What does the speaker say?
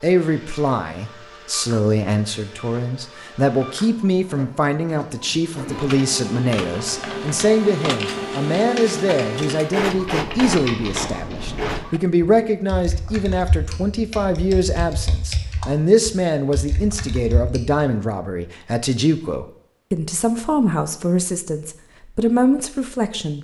A reply, slowly answered Torrens, that will keep me from finding out the chief of the police at Maneos and saying to him, a man is there whose identity can easily be established, who can be recognized even after 25 years' absence, and this man was the instigator of the diamond robbery at Tijuco. Into some farmhouse for assistance, but a moment's reflection